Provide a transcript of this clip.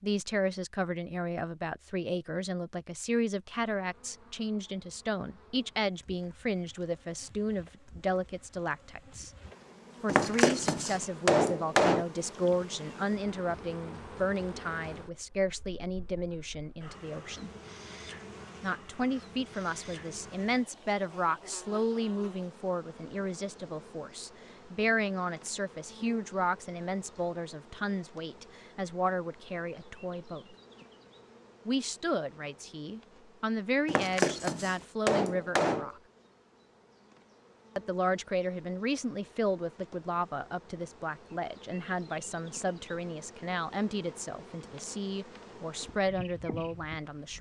These terraces covered an area of about 3 acres and looked like a series of cataracts changed into stone, each edge being fringed with a festoon of delicate stalactites. For 3 successive weeks, the volcano disgorged an uninterrupting, burning tide with scarcely any diminution into the ocean. Not 20 feet from us was this immense bed of rock slowly moving forward with an irresistible force, bearing on its surface huge rocks and immense boulders of tons weight, as water would carry a toy boat. "We stood," writes he, "on the very edge of that flowing river of rock. The large crater had been recently filled with liquid lava up to this black ledge, and had by some subterraneous canal emptied itself into the sea or spread under the low land on the shore.